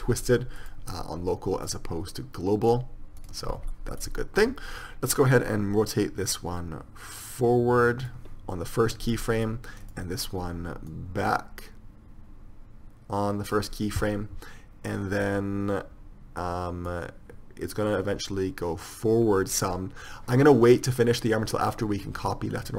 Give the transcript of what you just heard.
twisted on local as opposed to global. So that's a good thing. Let's go ahead and rotate this one forward on the first keyframe and this one back on the first keyframe, and then it's going to eventually go forward some. I'm going to wait to finish the arm until after we can copy left and right.